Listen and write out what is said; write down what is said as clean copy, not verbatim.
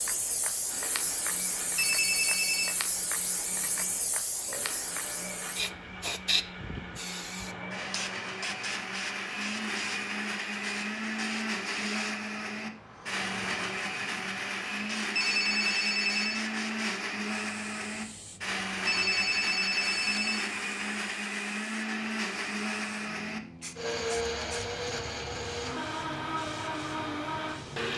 (no speech)